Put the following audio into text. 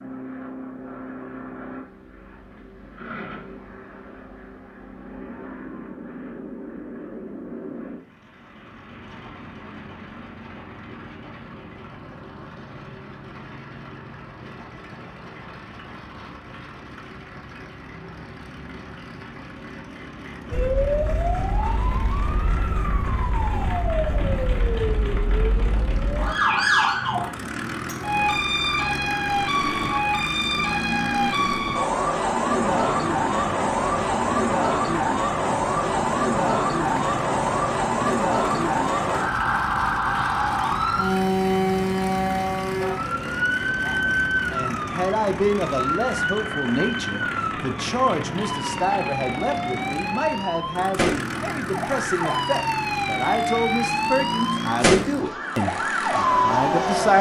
Had I been of a less hopeful nature, the charge Mr. Stuyver had left with me might have had a very depressing effect, but I told Mrs. Perkins I would do it. And I kind of decided